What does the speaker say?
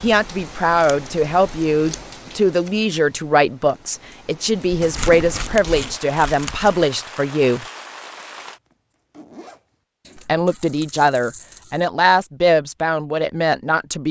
He ought to be proud to help you to the leisure to write books. It should be his greatest privilege to have them published for you. And looked at each other, and at last Bibbs found what it meant not to be